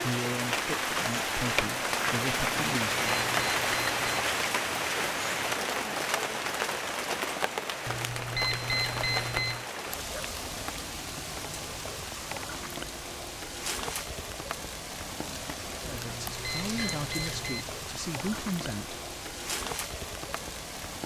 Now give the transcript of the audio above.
out in the street to see who comes out.